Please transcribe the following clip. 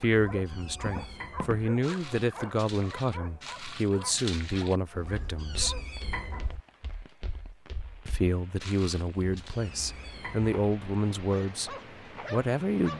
Fear gave him strength, for he knew that if the goblin caught him, he would soon be one of her victims. Feel that he was in a weird place, and the old woman's words, "Whatever you